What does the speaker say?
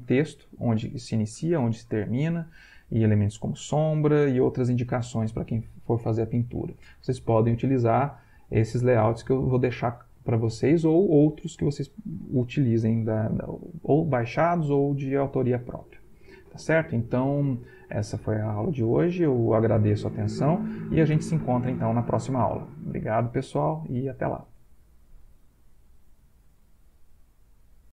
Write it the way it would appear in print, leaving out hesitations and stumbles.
texto, onde se inicia, onde se termina, e elementos como sombra e outras indicações para quem for fazer a pintura. Vocês podem utilizar esses layouts que eu vou deixar para vocês, ou outros que vocês utilizem, ou baixados ou de autoria própria. Tá certo? Então, essa foi a aula de hoje. Eu agradeço a atenção e a gente se encontra então na próxima aula. Obrigado, pessoal, e até lá.